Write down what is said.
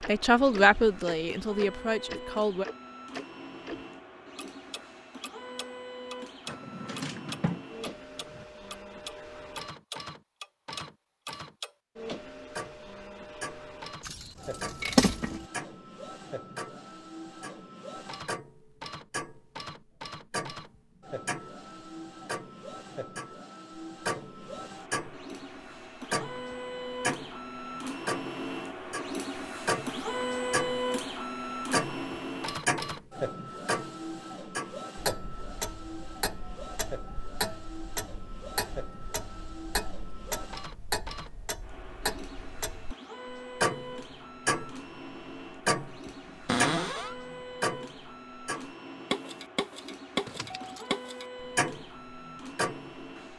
They travelled rapidly until the approach of cold weather.